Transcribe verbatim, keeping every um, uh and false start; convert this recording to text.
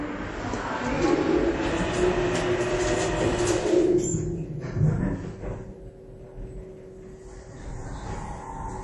(no speech)